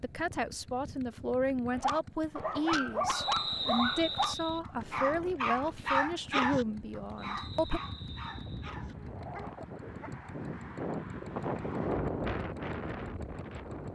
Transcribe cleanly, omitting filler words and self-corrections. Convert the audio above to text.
The cutout spot in the flooring went up with ease, and Dick saw a fairly well-furnished room beyond.